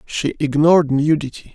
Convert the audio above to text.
She ignored nudity.